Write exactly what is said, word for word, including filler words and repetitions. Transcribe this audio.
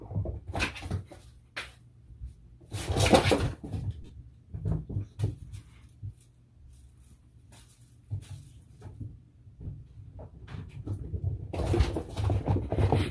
(no speech)